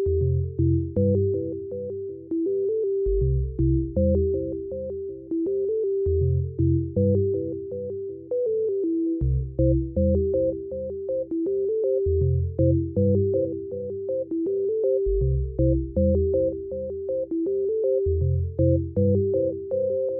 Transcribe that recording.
(no speech)